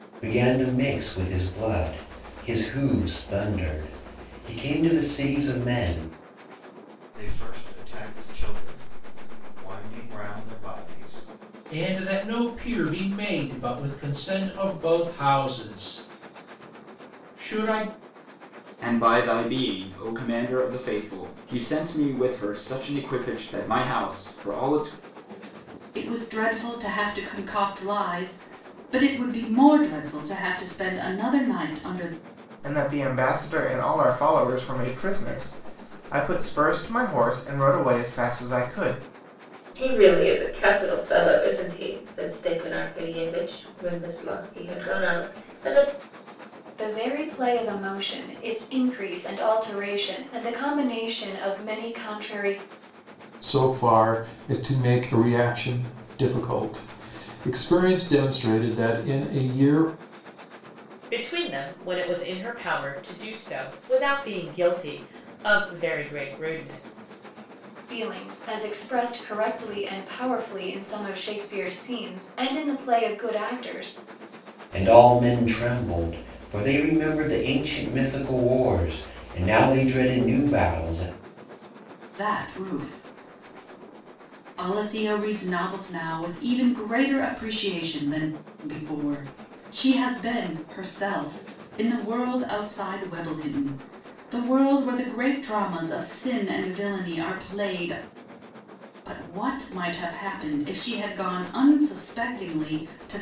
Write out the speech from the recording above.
began to mix with his blood. His hooves thundered. He came to the cities of men. They first attacked the children, winding round their bodies. And that no peer be made but with consent of both houses. Should I? And by thy being, O commander of the faithful, he sent me with her such an equipage that my house, for all its... It was dreadful to have to concoct lies, but it would be more dreadful to have to spend another night under... And that the ambassador and all our followers were made prisoners. I put spurs to my horse and rode away as fast as I could. He really is a capital fellow, isn't he? Said Stepan Arkadyevich when Veslovsky had gone out. The very play of emotion, its increase and alteration, and the combination of many contrary... So far as to make a reaction difficult. Experience demonstrated that in a year... Between them, when it was in her power to do so, without being guilty of very great rudeness. Feelings, as expressed correctly and powerfully in some of Shakespeare's scenes, and in the play of good actors. And all men trembled, for they remembered the ancient mythical wars, and now they dreaded new battles. That Ruth. Alethea reads novels now with even greater appreciation than before. She has been, herself, in the world outside Webblehinton, the world where the great dramas of sin and villainy are played. But what might have happened if she had gone unsuspectingly to